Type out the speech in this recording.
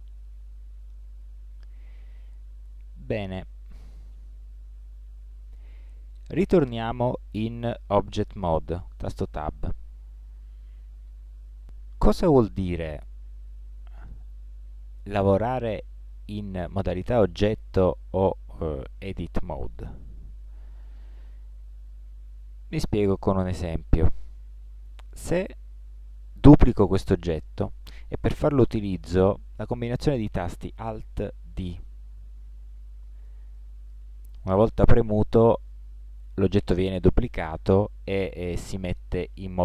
Bene, ritorniamo in Object Mode, tasto Tab. Cosa vuol dire lavorare in modalità oggetto o Edit Mode? Vi spiego con un esempio. Se duplico questo oggetto e per farlo utilizzo la combinazione di tasti Alt D. Una volta premuto l'oggetto viene duplicato e si mette in